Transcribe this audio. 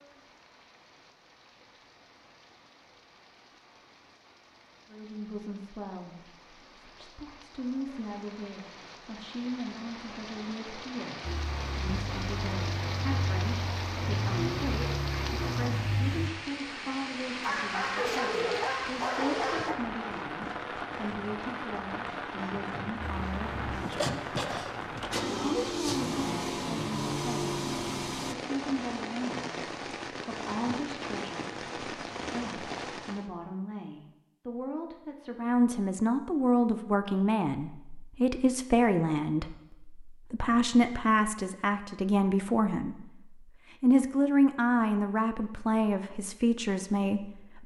Rolling bosom swell. Such thoughts to me snag away. Machine and out of the weird fear. Have friends, they come straight, express even through far away passages of the soul, their faith of Mediterranean, and beauty flow, and wisdom, honor, and passion. Of all this treasure, earth in the bottom lay. The world that surrounds him is not the world of working man. It is fairyland. The passionate past is acted again before him. In his glittering eye and the rapid play of his features may